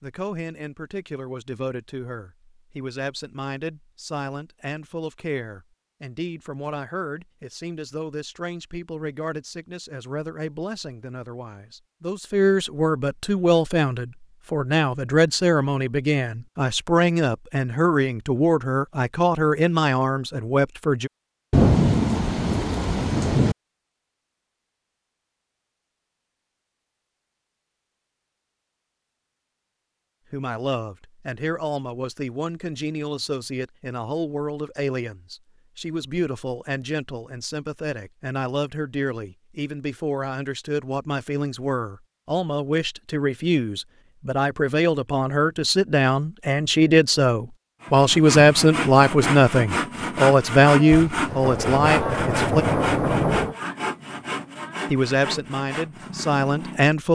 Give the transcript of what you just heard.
The Kohen in particular was devoted to her. He was absent-minded, silent, and full of care. Indeed, from what I heard, it seemed as though this strange people regarded sickness as rather a blessing than otherwise. Those fears were but too well-founded, for now the dread ceremony began. I sprang up, and hurrying toward her, I caught her in my arms and wept for joy. Whom I loved, and here Alma was the one congenial associate in a whole world of aliens. She was beautiful and gentle and sympathetic, and I loved her dearly, even before I understood what my feelings were. Alma wished to refuse, but I prevailed upon her to sit down, and she did so. While she was absent, life was nothing. All its value, all its light, its flavor. He was absent-minded, silent, and full